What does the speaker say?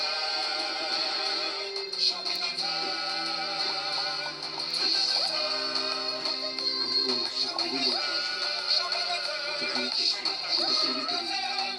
(no speech)